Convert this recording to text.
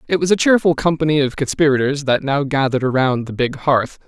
It was a cheerful company of conspirators that now gathered around the big hearth,